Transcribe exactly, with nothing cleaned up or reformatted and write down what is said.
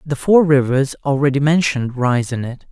The four rivers already mentioned rise in it.